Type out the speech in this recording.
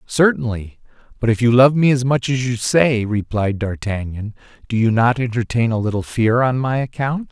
"Certainly. But if you love me as much as you say," replied D'Artagnan, "do you not entertain a little fear on my account?"